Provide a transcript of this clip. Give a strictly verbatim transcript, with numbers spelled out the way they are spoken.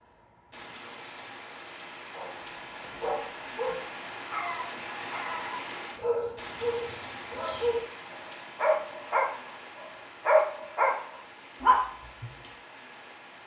(no speech)